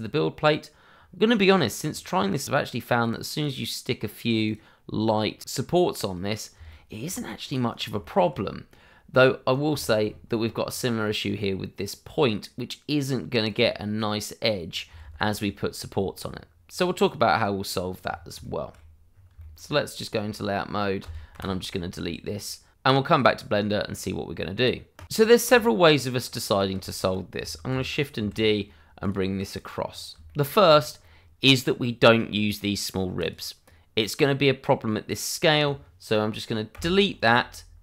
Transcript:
the build plate. I'm going to be honest, since trying this, I've actually found that as soon as you stick a few light supports on this, it isn't actually much of a problem. Though I will say that we've got a similar issue here with this point, which isn't going to get a nice edge as we put supports on it. So we'll talk about how we'll solve that as well. So let's just go into layout mode, and I'm just going to delete this, and we'll come back to Blender and see what we're going to do. So there's several ways of us deciding to solve this. I'm going to Shift and D and bring this across. The first is that we don't use these small ribs. It's going to be a problem at this scale, so I'm just going to delete that